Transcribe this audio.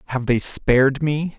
Have they spared me?